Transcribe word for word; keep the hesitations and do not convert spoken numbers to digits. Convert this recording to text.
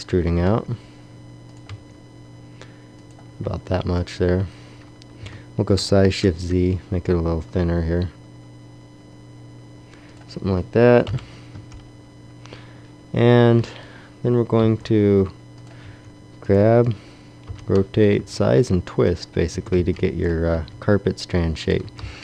extruding out. About that much there. We'll go size shift Z, make it a little thinner here. Something like that. And then we're going to grab, rotate, size, and twist basically to get your uh, carpet strand shape.